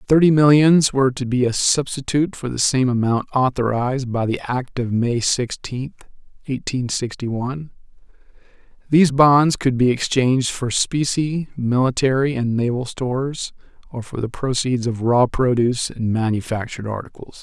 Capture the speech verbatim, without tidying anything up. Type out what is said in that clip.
thirty millions were to be a substitute for the same amount authorized by the Act of May sixteenth, eighteen sixty-one. These bonds could be exchanged for specie, military and naval stores, or for the proceeds of raw produce and manufactured articles.